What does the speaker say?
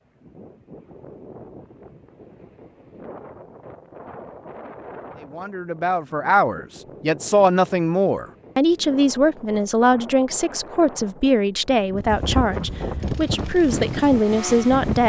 They wandered about for hours, yet saw nothing more. And each of these workmen is allowed to drink 6 quarts of beer each day without charge, which proves that kindliness is not dead.